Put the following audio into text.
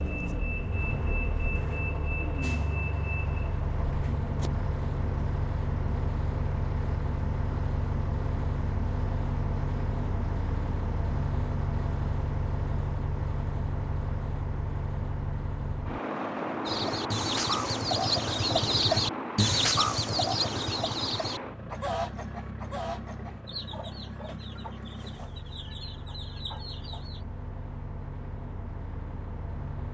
(no speech)